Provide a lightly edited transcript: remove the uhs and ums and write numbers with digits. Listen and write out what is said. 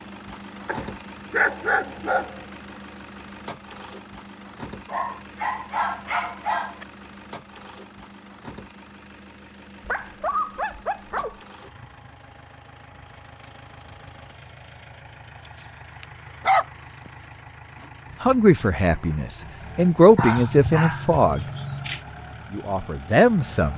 hungry for happiness and groping as if in a fog. You offer them something.